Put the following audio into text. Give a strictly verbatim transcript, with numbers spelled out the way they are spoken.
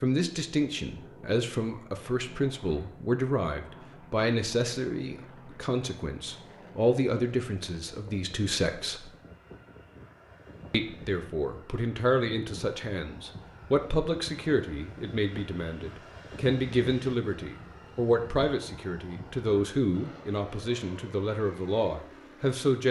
From this distinction, as from a first principle, were derived, by a necessary consequence, all the other differences of these two sects. State, therefore, put entirely into such hands, what public security, it may be demanded, can be given to liberty, or what private security to those who, in opposition to the letter of the law, have so